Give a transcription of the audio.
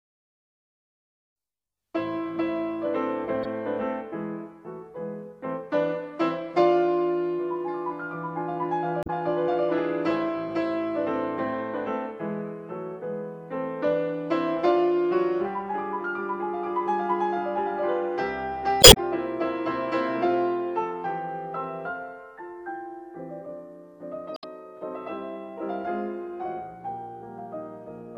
(no speech)